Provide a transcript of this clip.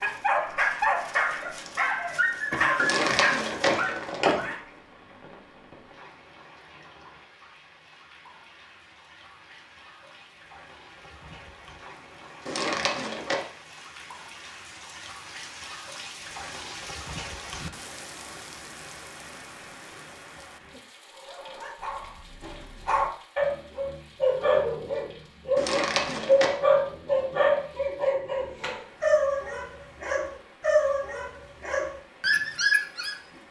(no speech)